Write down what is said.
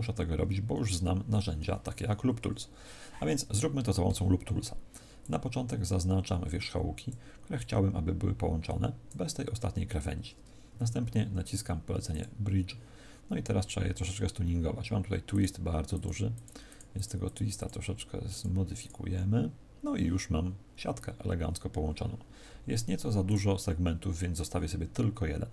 muszę tego robić, bo już znam narzędzia takie jak LoopTools. A więc zróbmy to za pomocą LoopToolsa. Na początek zaznaczam wierzchołki, które chciałbym, aby były połączone bez tej ostatniej krawędzi. Następnie naciskam polecenie Bridge. No i teraz trzeba je troszeczkę stuningować. Mam tutaj twist bardzo duży, więc tego twista troszeczkę zmodyfikujemy. No i już mam siatkę elegancko połączoną. Jest nieco za dużo segmentów, więc zostawię sobie tylko jeden.